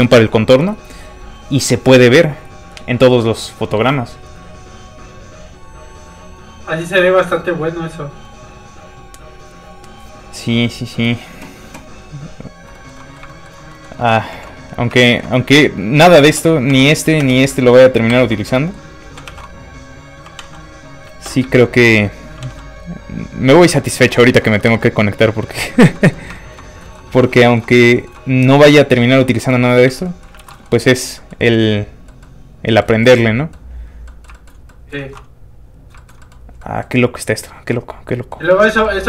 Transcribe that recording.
para el contorno y se puede ver en todos los fotogramas. Así se ve bastante bueno eso. Sí. Aunque nada de esto, ni este lo voy a terminar utilizando. Sí, creo que me voy satisfecho ahorita que me tengo que conectar porque aunque no vaya a terminar utilizando nada de esto, pues es el aprenderle, ¿no? Sí. Qué loco está esto, qué loco. Y luego eso